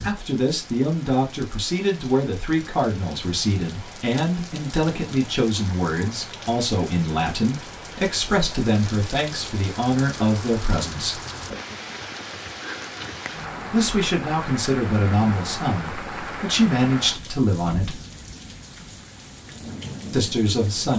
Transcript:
After this, the young doctor proceeded to where the three cardinals were seated, and, in delicately chosen words, also in Latin, expressed to them her thanks for the honor of their presence. This we should now consider but a nominal sum, but she managed to live on it. Sisters of St.